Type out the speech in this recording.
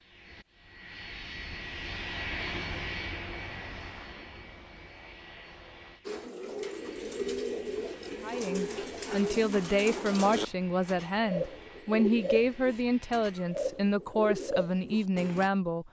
Hiding until the day for marching was at hand, when he gave her the intelligence in the course of an evening ramble